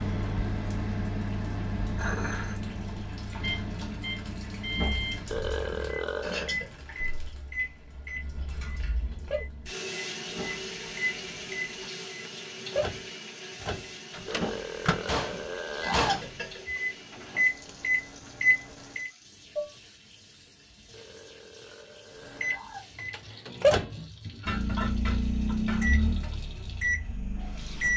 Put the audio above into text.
(no speech)